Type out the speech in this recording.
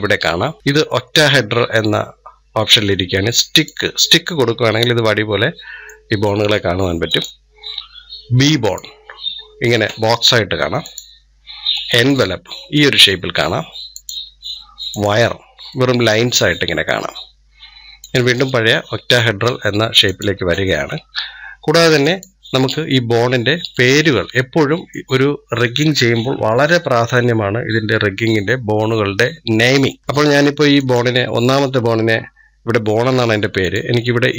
ഇവിടെ കാണാം. ഇത് ഒറ്റ ഹെഡർ എന്ന ഓപ്ഷനിലിരിക്കുകയാണ്. സ്റ്റിക്ക് കൊടുക്കുകയാണെങ്കിൽ ഇത് വടി പോലെ ഈ ബോണുകളെ കാണുവാൻ പറ്റും. ബി ബോൺ ഇങ്ങനെ ബോക്സ് ആയിട്ട് കാണാം. എൻവലപ്പ് ഈ ഒരു ഷേപ്പിൽ കാണാം. വയർ വെറും ലൈൻസ് ആയിട്ട് ഇങ്ങനെ കാണാം. ഞാൻ വീണ്ടും പഴയ ഒക്ടാഹെഡ്രൽ എന്ന ഷേപ്പിലേക്ക് വരികയാണ്. കൂടാതെ തന്നെ നമുക്ക് ഈ ബോണിൻ്റെ പേരുകൾ എപ്പോഴും ഒരു റിഗ്ഗിങ് ചെയ്യുമ്പോൾ വളരെ പ്രാധാന്യമാണ് ഇതിൻ്റെ റിഗ്ഗിങ്ങിൻ്റെ ബോണുകളുടെ നെയിമിങ്. അപ്പോൾ ഞാനിപ്പോൾ ഈ ബോണിനെ, ഒന്നാമത്തെ ബോണിനെ ഇവിടെ ബോൺ എന്നാണ് എൻ്റെ പേര്. എനിക്കിവിടെ